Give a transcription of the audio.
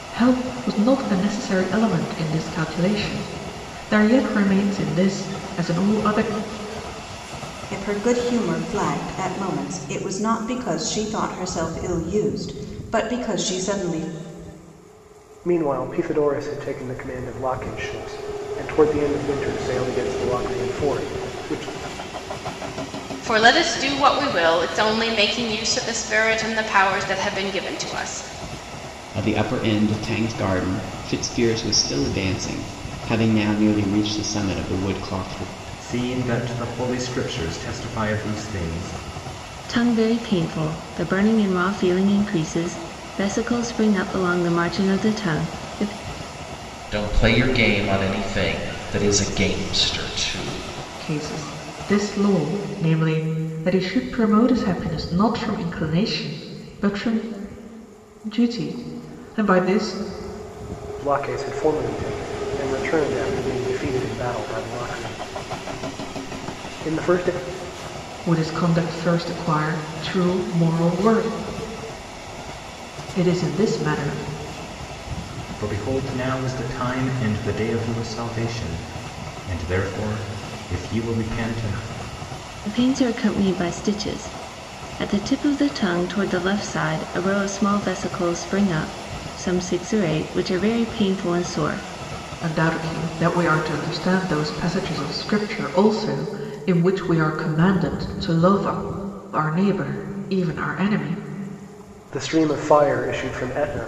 Help was not a necessary element in this calculation. There yet remains in this, as in all other... If her good humor flagged at moments, it was not because she thought herself ill-used, but because she suddenly... Meanwhile, Pythodorus had taken the command of Lockin's ships, and toward the end of winter sailed against the Locrian fort, which... For let us do what we will, it's only making use of the spirit and the powers that have been given to us. At the upper end of Tang's garden, Fitzpiers was still advancing, having now nearly reached the summit of the wood-cloth. Seeing that the Holy Scriptures testify of these things. Tongue very painful, the burning and raw feeling increases, vesicles spring up along the margin of the tongue. Don't play your game on anything that is a gamester too. Cases. This law, namely, that he should promote his happiness not from inclination, but from duty, and by this... Laches had formerly taken, and returned after being defeated in battle by the Locrian. In the first... Would his conduct first acquire true moral worth? It is in this matter. For behold, now is the time and the day of your salvation, and therefore, if ye will repent and... The pains are accompanied by stitches. At the tip of the tongue toward the left side, a row of small vesicles spring up, some 6 or 8, which are very painful and sore. Undoubtedly, that we are to understand those passages of Scripture also, in which we are commanded to love our neighbor, even our enemy. The stream of fire issued from Etna,